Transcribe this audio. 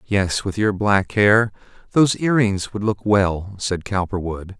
"Yes, with your black hair, those earrings would look well," said Cowperwood.